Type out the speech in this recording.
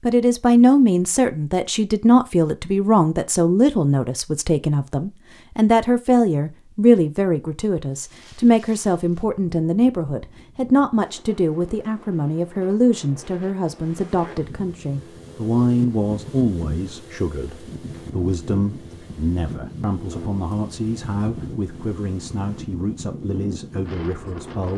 but it is by no means certain that she did not feel it to be wrong that so little notice was taken of them, and that her failure, really very gratuitous, to make herself important in the neighborhood, had not much to do with the acrimony of her allusions to her husband's adopted country. The wine was always sugared, the wisdom never. Tramples upon the heartsease, how, with quivering snout, he roots up lilies' odoriferous bulbs.